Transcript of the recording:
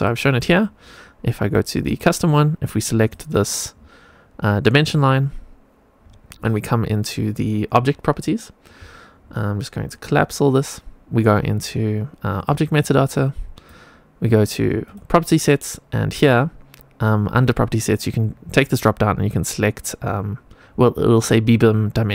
So I've shown it here. If I go to the custom one, if we select this dimension line and we come into the object properties, I'm just going to collapse all this. We go into object metadata, we go to property sets, and here under property sets you can take this drop down and you can select, well, it'll say BBIM dimension.